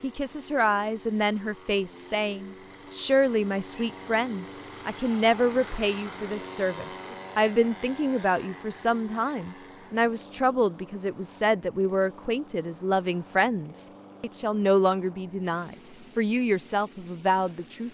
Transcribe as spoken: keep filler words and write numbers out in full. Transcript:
He kisses her eyes and then her face, saying, "Surely, my sweet friend, I can never repay you for this service. I have been thinking about you for some time, and I was troubled because it was said that we were acquainted as loving friends. It shall no longer be denied, for you yourself have avowed the truth